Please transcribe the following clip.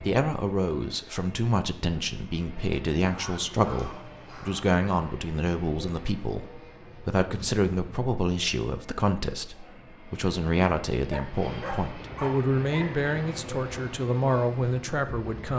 The error arose from too much attention being paid to the actual struggle which was going on between the nobles and the people, without considering the probable issue of the contest, which was in reality the important point. But would remain bearing its torture till the morrow, when the trapper would come.